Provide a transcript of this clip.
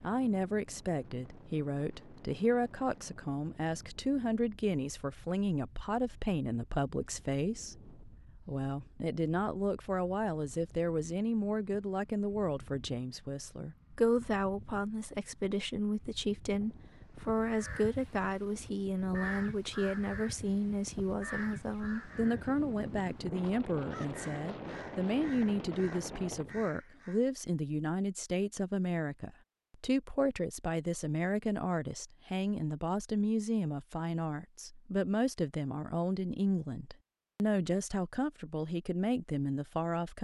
"I never expected," he wrote, "to hear a coxcomb ask 200 guineas for flinging a pot of paint in the public's face." Well, it did not look for a while as if there was any more good luck in the world for James Whistler. "Go thou upon this expedition with the chieftain, for as good a guide was he in a land which he had never seen as he was in his own." Then the colonel went back to the emperor and said, "The man you need to do this piece of work lives in the United States of America. 2 portraits by this American artist hang in the Boston Museum of Fine Arts, but most of them are owned in England. Know just how comfortable he could make them in the far-off